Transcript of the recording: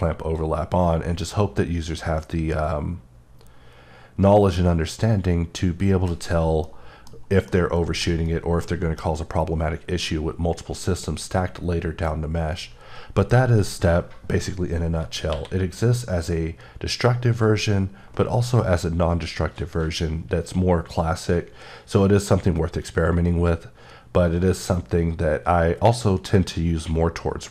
clamp overlap on, and just hope that users have the knowledge and understanding to be able to tell if they're overshooting it or if they're going to cause a problematic issue with multiple systems stacked later down the mesh. But that is STEP basically in a nutshell. It exists as a destructive version, but also as a non-destructive version that's more classic. So it is something worth experimenting with, but it is something that I also tend to use more towards